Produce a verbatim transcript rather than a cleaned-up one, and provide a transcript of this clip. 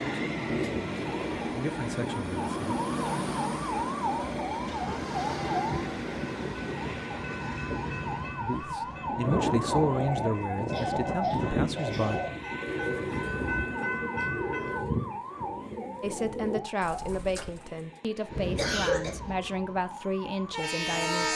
Different sections of the city. Booths, in which they so arrange their wares as to tempt the passers-by. They sit and the trout in the baking tin. A sheet of paste round, measuring about three inches in diameter.